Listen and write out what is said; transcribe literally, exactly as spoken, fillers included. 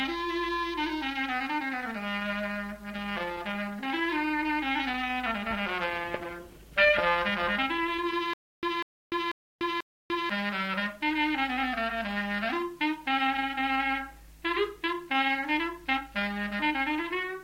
(no speech)